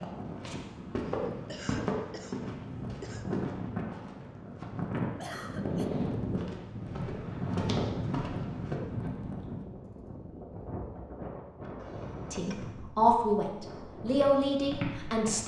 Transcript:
Off we went, Leo leading and